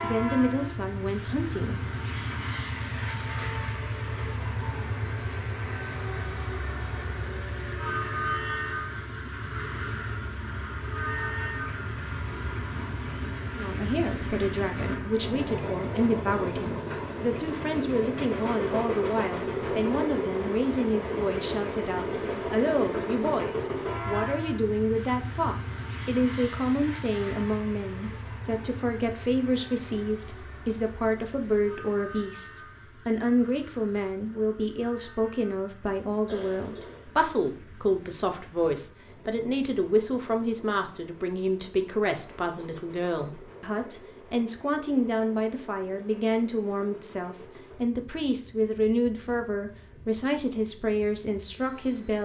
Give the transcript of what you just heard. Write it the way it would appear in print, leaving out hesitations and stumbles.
Then the middle son went hunting. A hare heard a dragon, which waited for him and devoured him. The two friends were looking on all the while, and one of them, raising his voice, shouted out, "Hello, you boys! What are you doing with that fox?" It is a common saying among men that to forget favors received is the part of a bird or a beast. An ungrateful man will be ill spoken of by all the world. "Bustle!" called the soft voice, but it needed a whistle from his master to bring him to be caressed by the little girl. Hut, and squatting down by the fire began to warm itself, and the priest with renewed fervor recited his prayers and struck his bell